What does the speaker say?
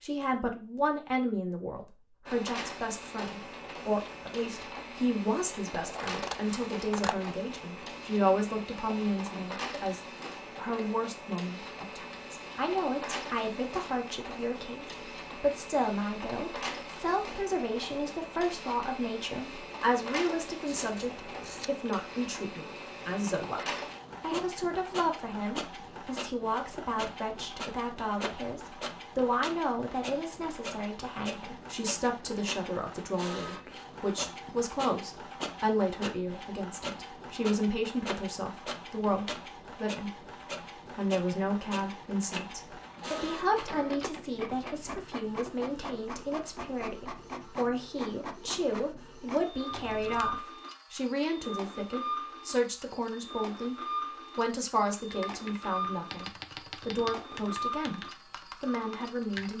She had but one enemy in the world, her Jack's best friend, or at least he was his best friend until the days of her engagement. She always looked upon the incident as her worst moment of times. I know it. I admit the hardship of your case. But still, my Bill, self-preservation is the first law of nature. As realistic in subject, if not in treatment, as Zola. I have a sort of love for him, as he walks about wretched with that dog of his, though I know that it is necessary to hang him. She stepped to the shutter of the drawing room, which was closed, and laid her ear against it. She was impatient with herself, the world, living, and there was no cab in sight. It behoved Undy to see that his perfume was maintained in its purity, or he, too, would be carried off. She re-entered the thicket, searched the corners boldly, went as far as the gate and found nothing. The door closed again. The man had remained